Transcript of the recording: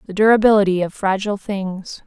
The durability of fragile things.